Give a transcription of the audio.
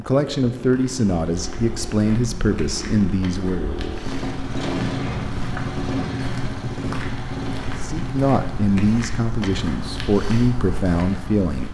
A collection of 30 sonatas, he explained his purpose in these words. Seek not in these compositions for any profound feeling.